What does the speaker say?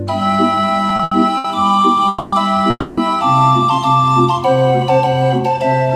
(no speech)